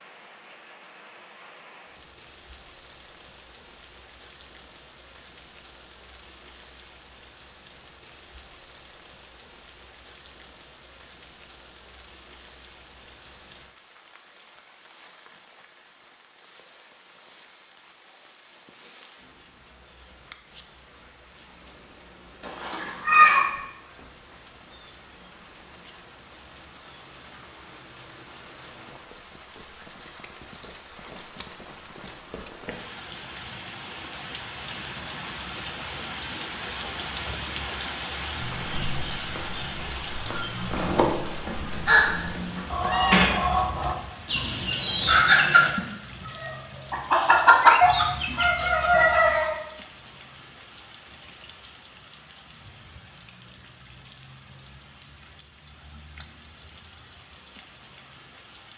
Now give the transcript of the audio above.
(no speech)